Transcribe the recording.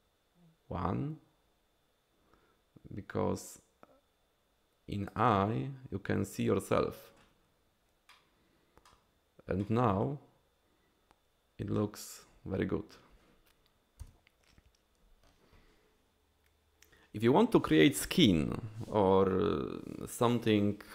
1, because in I you can see yourself. And now it looks very good. If you want to create skin or something